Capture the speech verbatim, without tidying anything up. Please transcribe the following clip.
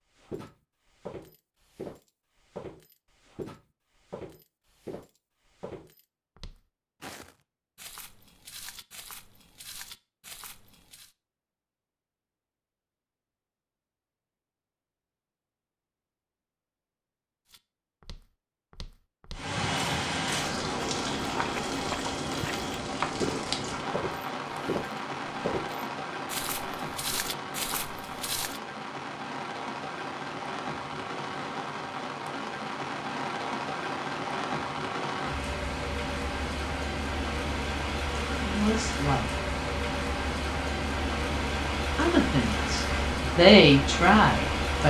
Other things. They tried,